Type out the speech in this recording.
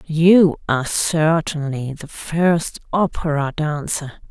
You are certainly the first opera dancer